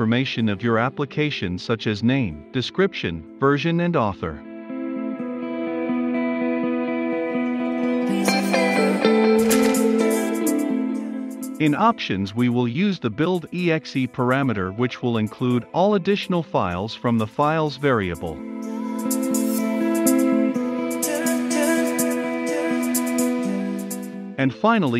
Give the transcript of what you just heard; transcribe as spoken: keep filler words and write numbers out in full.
information of your application such as name, description, version and author. In options we will use the build exe parameter, which will include all additional files from the files variable. And finally,